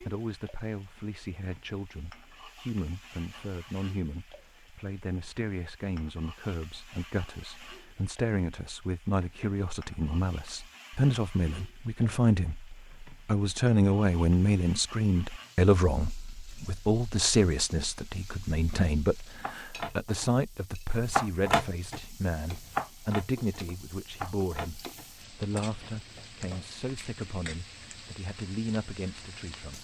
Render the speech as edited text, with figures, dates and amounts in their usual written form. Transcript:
and always the pale, fleecy-haired children, human and third non-human, played their mysterious games on the curbs and gutters, and staring at us with neither curiosity nor malice. "Turn it off, Malin. We can find him." I was turning away when Malin screamed, "Tale of wrong," with all the seriousness that he could maintain, but at the sight of the pursy, red-faced man and the dignity with which he bore him, the laughter came so thick upon him that he had to lean up against a tree trunk.